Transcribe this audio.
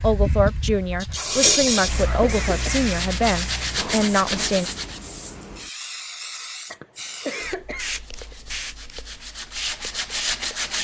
Oglethorpe Jr. was pretty much what Oglethorpe Sr. had been, and notwithstanding